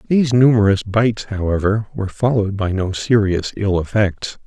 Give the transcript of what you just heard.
These numerous bites, however, were followed by no serious ill effects.